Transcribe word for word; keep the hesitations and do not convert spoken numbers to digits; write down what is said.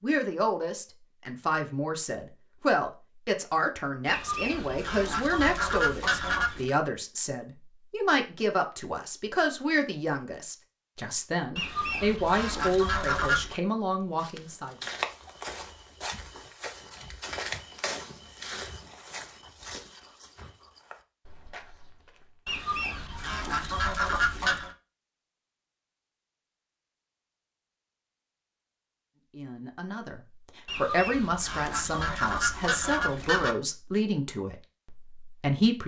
"We're the oldest." And five more said, "Well, it's our turn next anyway, 'cause we're next oldest." The others said, "You might give up to us, because we're the youngest." Just then, a wise old crayfish came along walking sideways. In another, for every muskrat summer house has several burrows leading to it, and he